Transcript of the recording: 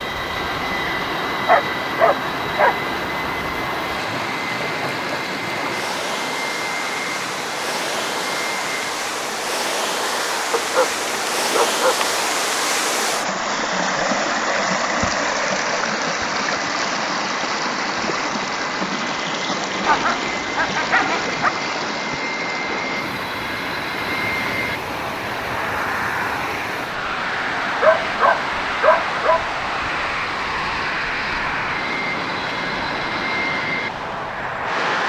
(no speech)